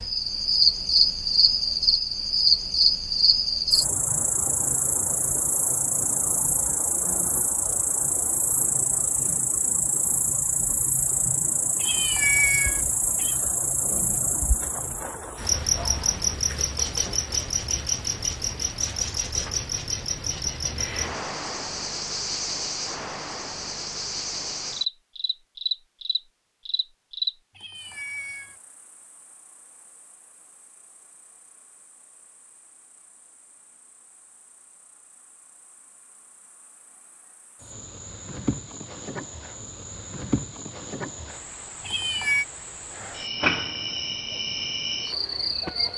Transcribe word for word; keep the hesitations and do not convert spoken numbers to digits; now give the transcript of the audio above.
(no speech)